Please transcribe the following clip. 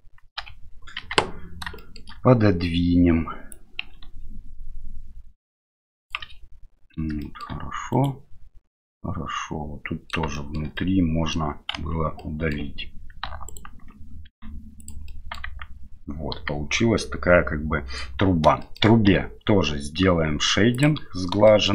пододвинем. Хорошо. Хорошо. Вот тут тоже внутри можно было удалить. Вот, получилась такая как бы труба. В трубе тоже сделаем шейдинг, сглажен.